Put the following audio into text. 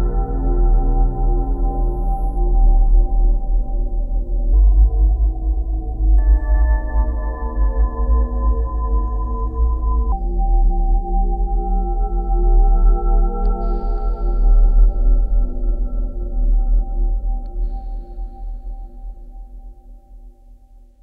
(no speech)